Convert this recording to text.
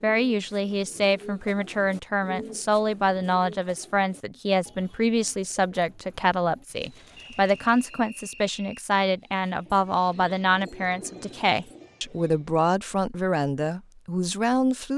Very usually he is saved from premature interment solely by the knowledge of his friends that he has been previously subject to catalepsy, by the consequent suspicion excited, and, above all, by the non-appearance of decay. With a broad front veranda, whose round flue